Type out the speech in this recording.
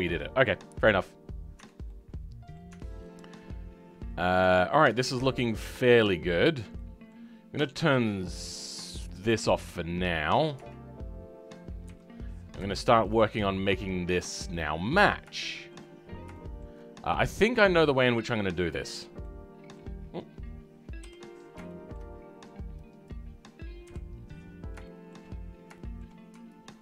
We did it. Okay, fair enough. Alright, this is looking fairly good. I'm going to turn this off for now. I'm going to start working on making this now match. I think I know the way in which I'm going to do this.